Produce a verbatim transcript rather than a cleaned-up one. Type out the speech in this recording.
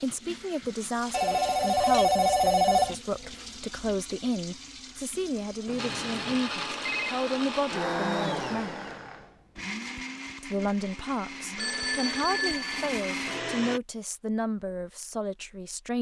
In speaking of the disaster which had compelled Mister and Missus Rook to close the inn, Cecilia had alluded to an inquest held on the body of the murdered man. The London parks can hardly have failed to notice the number of solitary strangers